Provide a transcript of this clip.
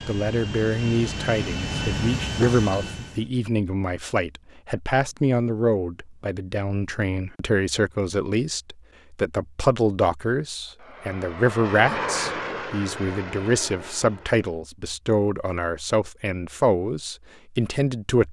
The letter bearing these tidings had reached Rivermouth the evening of my flight, had passed me on the road by the down train, military circles at least, that the puddle dockers and the river rats, these were the derisive subtitles bestowed on our South End foes, intended to